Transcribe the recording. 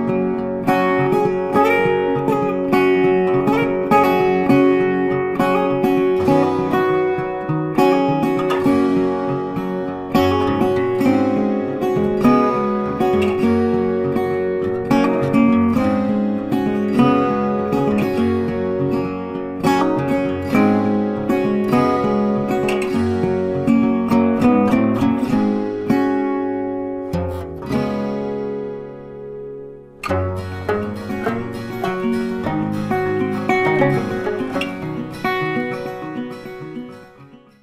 (no speech)